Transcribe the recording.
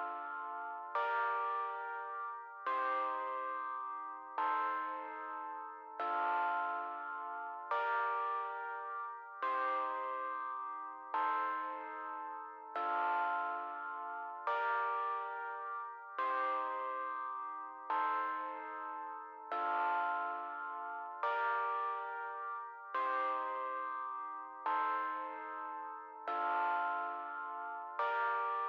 (no speech)